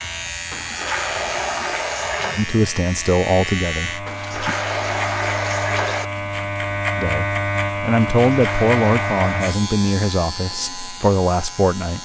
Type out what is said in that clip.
Come to a standstill altogether. And I'm told that poor Lord Fogg hasn't been near his office for the last fortnight.